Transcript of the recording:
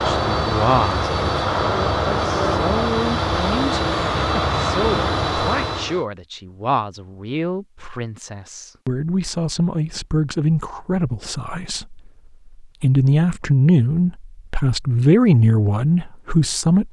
Wow, that's so quite sure that she was a real princess. We saw some icebergs of incredible size, and in the afternoon passed very near one whose summit